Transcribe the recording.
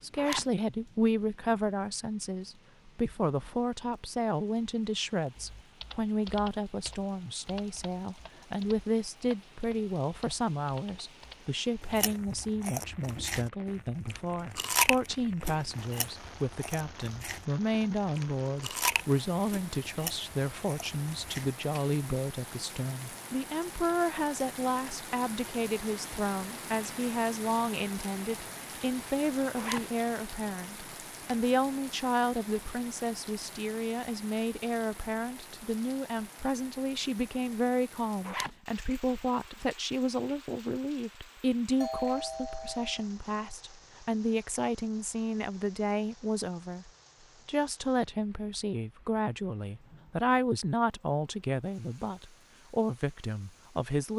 Scarcely had we recovered our senses before the foretopsail went into shreds, when we got up a storm staysail, and with this did pretty well for some hours, the ship heading the sea much more steadily than before. 14 passengers, with the captain, remained on board, resolving to trust their fortunes to the jolly boat at the stern. The Emperor has at last abdicated his throne, as he has long intended, in favor of the heir apparent, and the only child of the Princess Wisteria is made heir apparent to the new Emperor. Presently she became very calm, and people thought that she was a little relieved. In due course the procession passed, and the exciting scene of the day was over. Just to let him perceive gradually that I was not altogether the butt or victim of his